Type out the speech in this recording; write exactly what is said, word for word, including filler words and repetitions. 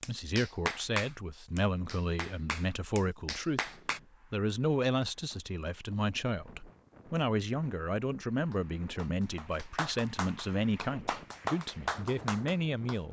Missus Eyrecourt said, with melancholy and metaphorical truth, "There is no elasticity left in my child. When I was younger, I don't remember being tormented by presentiments of any kind. Good to me, and gave me many a meal